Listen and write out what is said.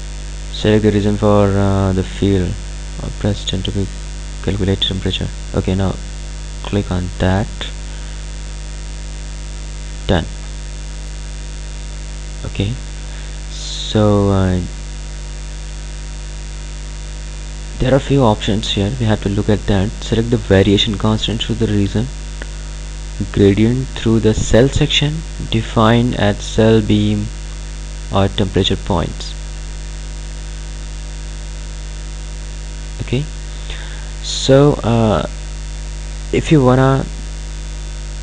Select the region for the field or press enter to calculate temperature. Okay, now click on that. Done. Okay, so there are few options here, we have to look at that. Select the variation constant through the region, gradient through the cell section, define at cell beam or temperature points. Okay, so if you wanna